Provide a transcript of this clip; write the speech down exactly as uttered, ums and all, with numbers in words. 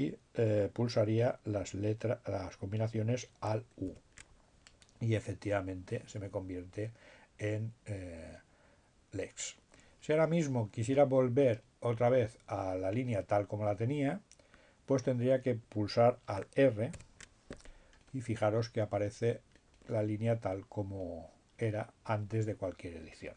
y eh, pulsaría las letras, las combinaciones al U. Y efectivamente se me convierte en eh, Lex. Si ahora mismo quisiera volver otra vez a la línea tal como la tenía, pues tendría que pulsar al R y fijaros que aparece la línea tal como era antes de cualquier edición.